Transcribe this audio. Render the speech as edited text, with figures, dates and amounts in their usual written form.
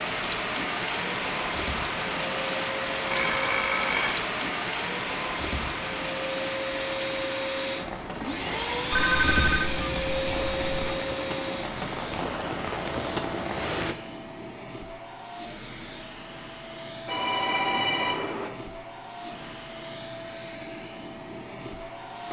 (no speech)